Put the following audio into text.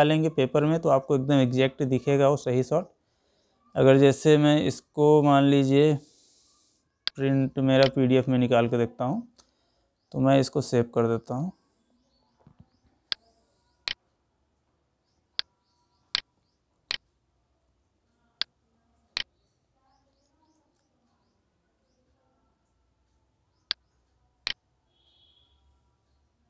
डालेंगे पेपर में तो आपको एकदम एग्जैक्ट दिखेगा वो सही शॉट। अगर जैसे मैं इसको मान लीजिए प्रिंट मेरा PDF में निकाल के देखता हूँ, तो मैं इसको सेव कर देता हूँ।